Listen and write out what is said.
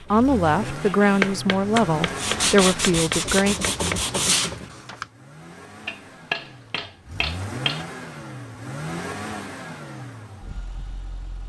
On the left, the ground was more level. There were fields of grain.